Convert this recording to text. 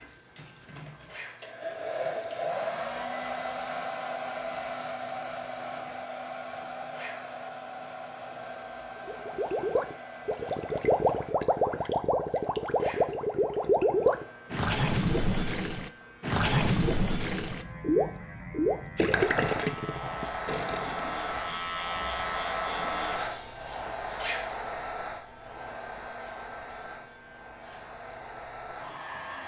(no speech)